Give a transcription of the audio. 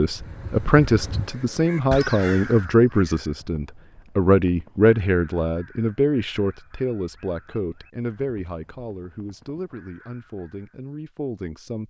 apprenticed to the same high calling of draper's assistant, a ruddy, red-haired lad in a very short, tailless black coat and a very high collar, who was deliberately unfolding and refolding some